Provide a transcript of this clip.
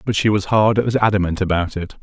but she was hard as adamant about it.